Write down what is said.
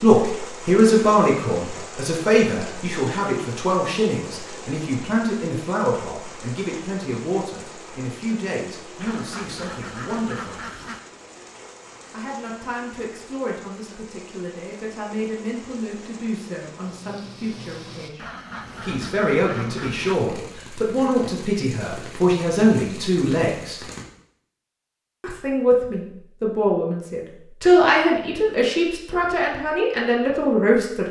Look, here is a barleycorn. As a favour, you shall have it for 12 shillings, and if you plant it in a flower pot and give it plenty of water, in a few days you will see something wonderful. I had not time to explore it on this particular day, but I made a mental note to do so on some future occasion. He's very ugly, to be sure, but one ought to pity her, for she has only 2 legs. Nothing with me, the ball woman said, till I had eaten a sheep's trotter and honey and a little roasted